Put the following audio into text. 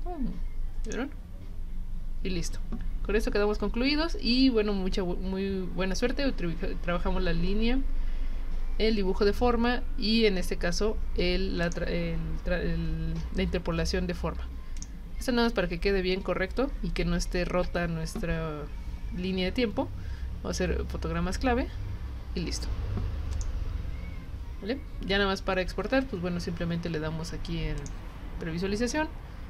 ¿Vieron? Y listo. Con esto quedamos concluidos. Y bueno, muy buena suerte. Trabajamos la línea, el dibujo de forma y en este caso la interpolación de forma. Esto nada más para que quede bien correcto y que no esté rota nuestra línea de tiempo. Vamos a hacer fotogramas clave y listo. ¿Vale? Ya nada más para exportar, pues bueno, simplemente le damos aquí en previsualización,